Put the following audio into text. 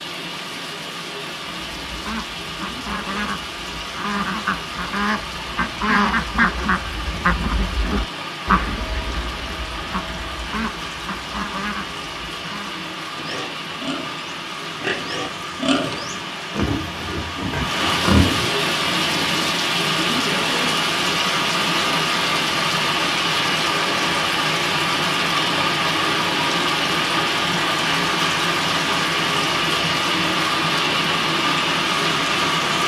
(no speech)